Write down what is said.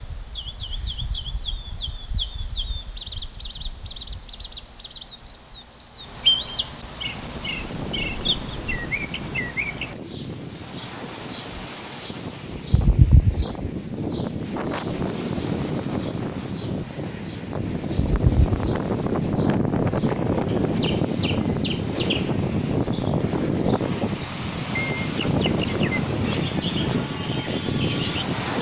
(no speech)